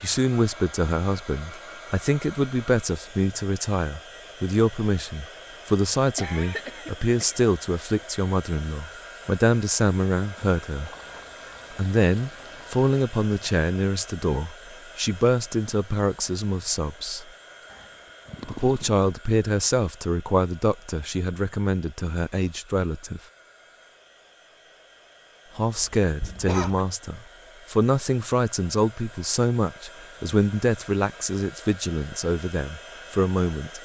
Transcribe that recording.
She soon whispered to her husband, "I think it would be better for me to retire, with your permission, for the sight of me appears still to afflict your mother-in-law." Madame de Saint Méran heard her, and then, falling upon the chair nearest the door, she burst into a paroxysm of sobs. The poor child appeared herself to require the doctor she had recommended to her aged relative. Half scared to his master, for nothing frightens old people so much as when death relaxes its vigilance over them for a moment